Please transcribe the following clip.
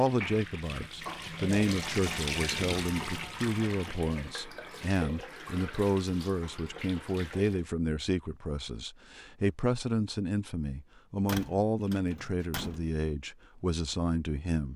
all the Jacobites, the name of Churchill was held in peculiar abhorrence, and, in the prose and verse which came forth daily from their secret presses, a precedence in infamy among all the many traitors of the age was assigned to him.